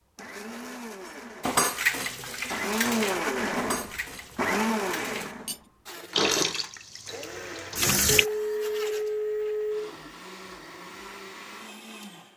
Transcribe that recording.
(no speech)